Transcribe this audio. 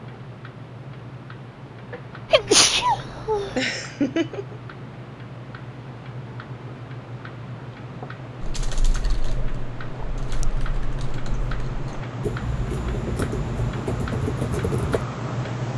(no speech)